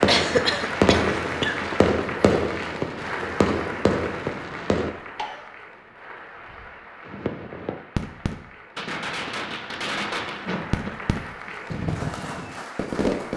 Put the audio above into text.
(no speech)